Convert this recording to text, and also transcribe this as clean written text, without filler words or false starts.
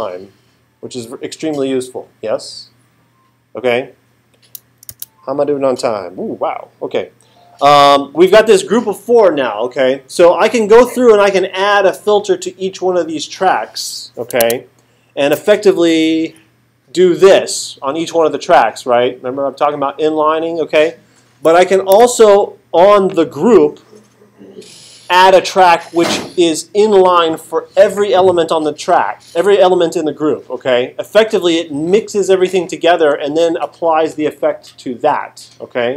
time, which is extremely useful. Yes? Okay. How am I doing on time? Ooh, wow. Okay. We've got this group of 4 now, okay? So I can go through and I can add a filter to each one of these tracks, okay? And effectively do this on each one of the tracks, right? Remember I'm talking about inlining, okay? But I can also, on the group, add a track which is inline for every element on the track, every element in the group, okay? Effectively, it mixes everything together and then applies the effect to that, okay?